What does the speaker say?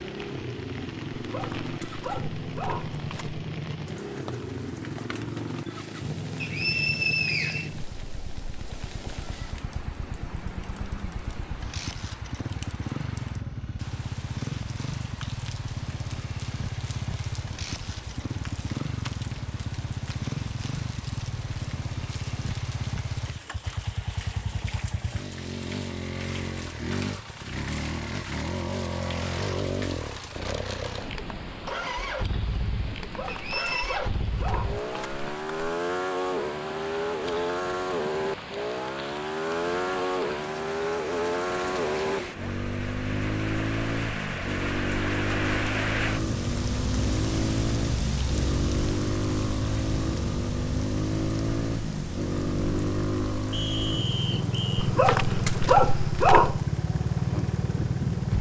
(no speech)